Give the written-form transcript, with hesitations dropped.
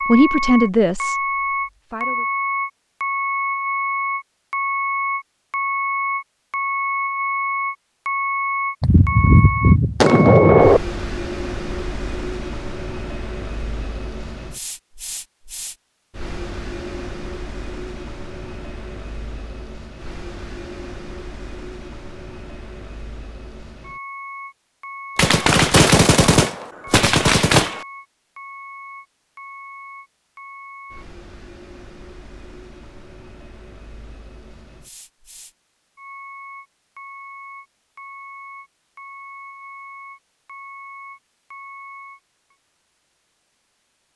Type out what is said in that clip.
When he pretended this, Fido would...